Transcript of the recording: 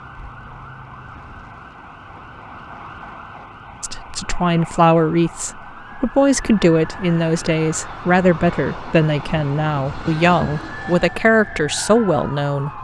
To twine flower wreaths. But boys could do it in those days rather better than they can now. Young, with a character so well known,